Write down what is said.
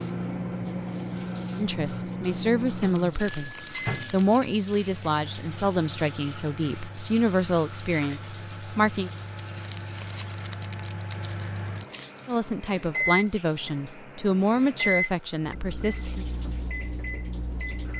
Interests may serve a similar purpose, though more easily dislodged and seldom striking so deep. It's universal experience, marking an adolescent type of blind devotion to a more mature affection that persists